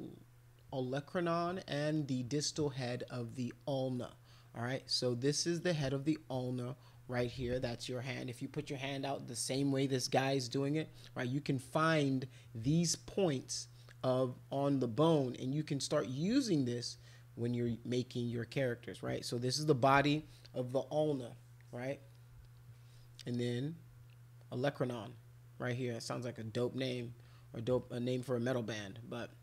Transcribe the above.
olecranon and the distal head of the ulna. All right, so this is the head of the ulna right here. That's your hand. If you put your hand out the same way this guy is doing it, right, you can find these points on the bone, and you can start using this when you're making your characters, right? So this is the body of the ulna, right? And then olecranon right here. It sounds like a dope name, or a name for a metal band, but